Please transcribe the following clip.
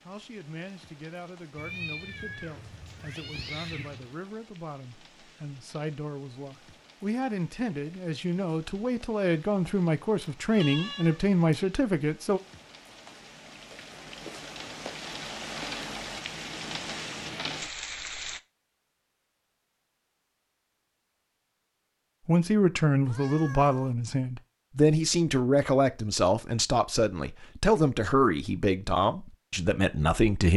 How she had managed to get out of the garden nobody could tell, as it was bounded by the river at the bottom, and the side door was locked. We had intended, as you know, to wait till I had gone through my course of training and obtained my certificate, so... Once he returned with a little bottle in his hand. Then he seemed to recollect himself and stopped suddenly. "Tell them to hurry," he begged Tom. That meant nothing to him.